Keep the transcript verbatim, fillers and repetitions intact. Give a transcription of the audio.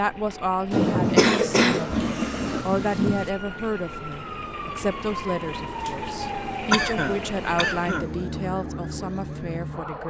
That was all he had ever seen of her, all that he had ever heard of her, except those letters, of course, each of which had outlined the details of some affair for the